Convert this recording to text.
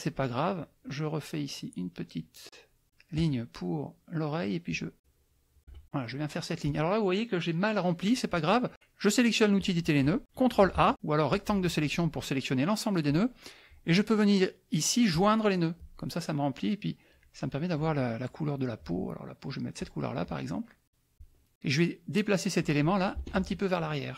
c'est pas grave, je refais ici une petite ligne pour l'oreille, et puis voilà, je viens faire cette ligne. Alors là, vous voyez que j'ai mal rempli, c'est pas grave. Je sélectionne l'outil d'éditer les nœuds, CTRL A, ou alors rectangle de sélection pour sélectionner l'ensemble des nœuds, et je peux venir ici joindre les nœuds. Comme ça me remplit, et puis ça me permet d'avoir la couleur de la peau. Alors la peau, je vais mettre cette couleur-là, par exemple. Et je vais déplacer cet élément-là un petit peu vers l'arrière.